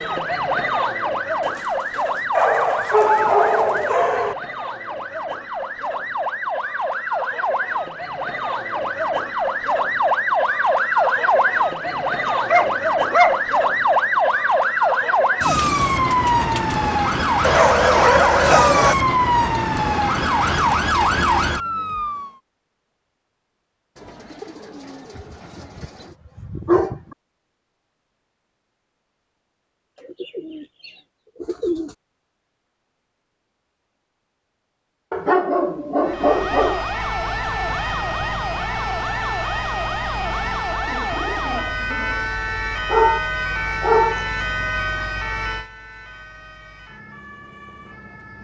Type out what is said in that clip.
(no speech)